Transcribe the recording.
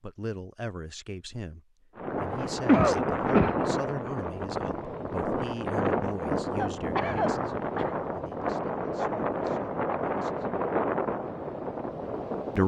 but little ever escapes him, and he says that the whole Southern Army is up. Both he and the boys use their glasses, and they distinctly saw the Southern glasses.